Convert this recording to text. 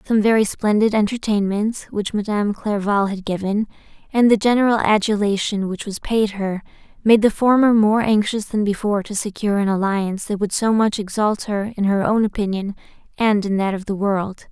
some very splendid entertainments which Madame Clairval had given, and the general adulation which was paid her, made the former more anxious than before to secure an alliance that would so much exalt her in her own opinion and in that of the world.